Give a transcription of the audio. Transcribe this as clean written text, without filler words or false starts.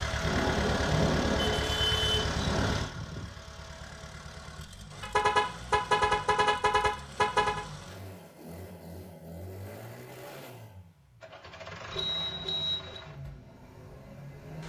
(no speech)